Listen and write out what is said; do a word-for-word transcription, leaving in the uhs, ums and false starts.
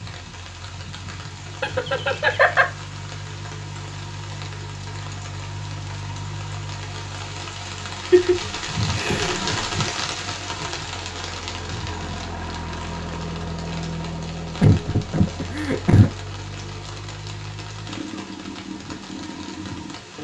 (no speech)